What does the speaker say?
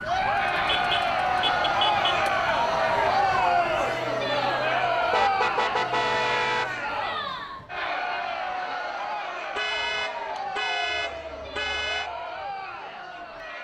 (no speech)